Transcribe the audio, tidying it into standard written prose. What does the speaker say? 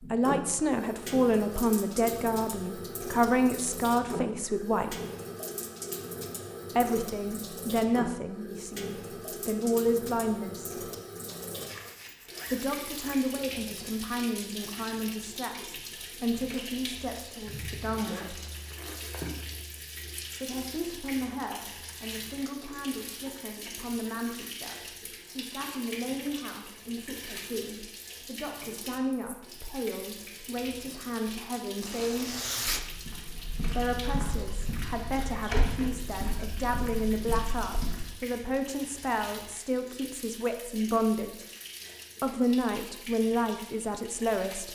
A light snow had fallen upon the dead garden, covering its scarred face with white. Everything, then nothing, you see, then all is blindness. The doctor turned away from his companions in crime and distress, and took a few steps towards the gunwale. With her feet upon the hearth, and the single candle flickering upon the mantelshelf, she sat in the lonely house and sipped her tea. The doctor, standing up, pale, raised his hand to heaven, saying, "Their oppressors had better have accused them of dabbling in the black art, for the potent spell still keeps his wits in bondage. Of the night, when life is at its lowest,